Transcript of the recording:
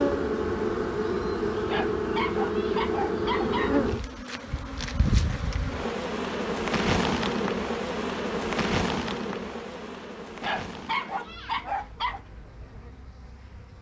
(no speech)